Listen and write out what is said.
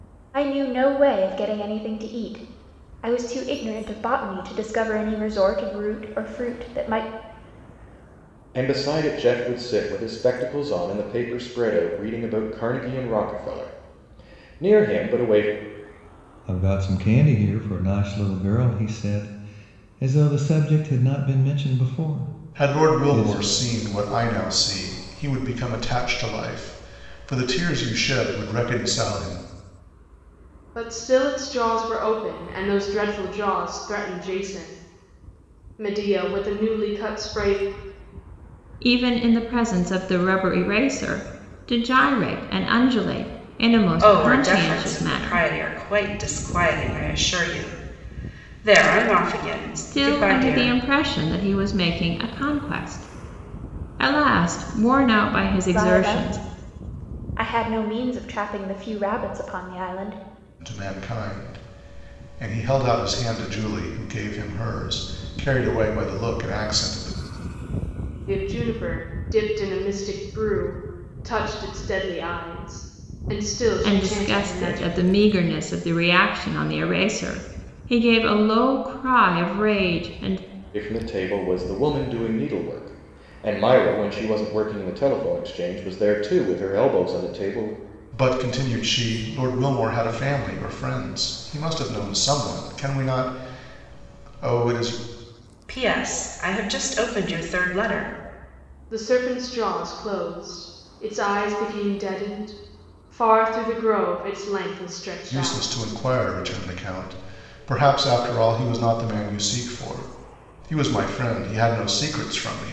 I knew no way of getting anything to eat. I was too ignorant of botany to discover any resort of root or fruit that might... And beside it Jeff would sit with his spectacles on and the paper spread out, reading about Carnegie and Rockefeller. Near him, but away... I've got some candy here for a nice little girl, he said, as though the subject had not been mentioned before. Had Lord Wilmore seen what I now see, he would become attached to life, for the tears you shed would reconcile him. But still its jaws were open, and those dreadful jaws threatened Jason. Medea, with a newly cut spray... Even in the presence of the rubber eraser, to gyrate and undulate in a most conscientious manner. Propriety are quite disquieting, I assure you. There, I'm off again. Still goodbye, under the impression that he was making a conquest. At last, worn out by his exertions, I had no means of trapping the few rabbits upon the island. To mankind, and he held out his hand to Julie, who gave him hers, carried away by the look and accent of it. If Juniper, dipped in a mystic brew, touched its deadly eyes, and still she disgusted at the meagerness of the reaction on the eraser, he gave a low cry of rage and... From the table was the woman doing needlework, and Myra, when she wasn't working in the telephone exchange, was there too, with her elbows on the table. But, continued she, Lord Wilmore had a family or friends. He must have known someone. Can we not... Oh, it is... P.S. I have just opened your third letter. The serpent's jaws closed. Its eyes became deadened. Far through the grove its length was stretched out. Useless to inquire, returned the Count. Perhaps, after all, he was not the man you seek for. He was my friend. He had no secrets from me.